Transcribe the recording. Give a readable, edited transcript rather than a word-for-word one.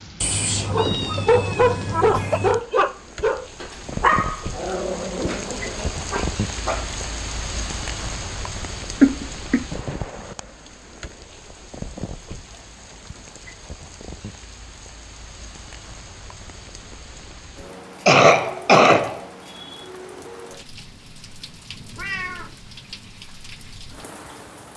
(no speech)